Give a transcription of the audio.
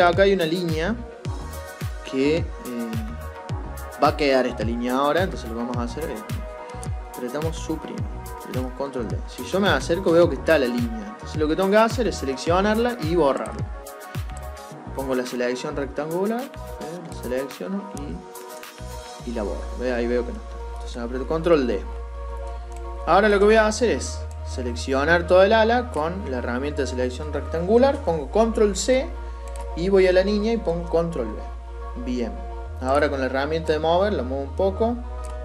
Acá hay una línea que va a quedar esta línea ahora, entonces lo que vamos a hacer es apretamos suprimir, apretamos control D. Si yo me acerco veo que está la línea, entonces lo que tengo que hacer es seleccionarla y borrarla. Pongo la selección rectangular, la selecciono y la borro. Ahí veo que no está. Entonces aprieto control D. Ahora lo que voy a hacer es seleccionar todo el ala con la herramienta de selección rectangular, pongo control C y voy a la línea y pongo control V. Bien. Ahora con la herramienta de mover lo muevo un poco.